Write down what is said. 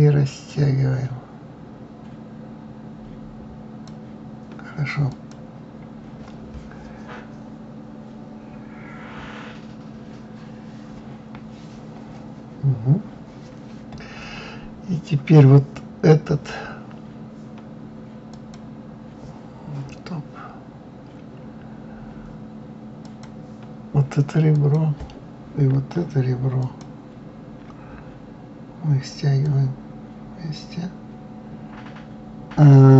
И растягиваем. Хорошо. Угу. И теперь вот этот топ. Вот это ребро и вот это ребро мы стягиваем вместе.